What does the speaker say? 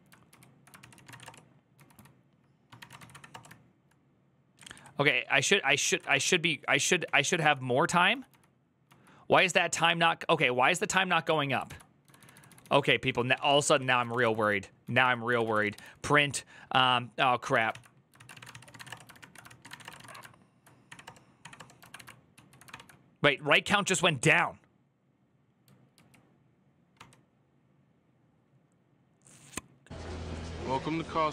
Okay, I should have more time. Why is that time not... Okay, why is the time not going up? Okay, people, all of a sudden now I'm real worried. Now I'm real worried. Print. Oh, crap. Wait, right count just went down. Welcome to Costco.